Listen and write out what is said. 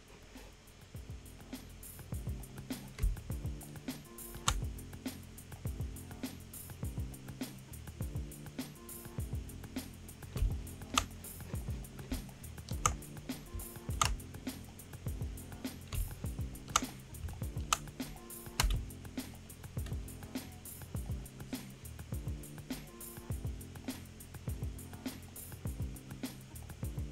(no speech)